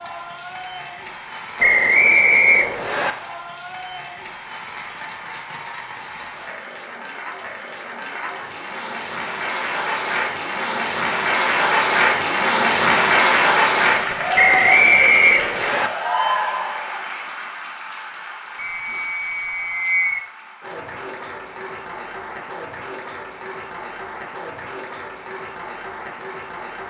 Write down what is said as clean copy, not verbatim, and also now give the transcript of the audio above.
(no speech)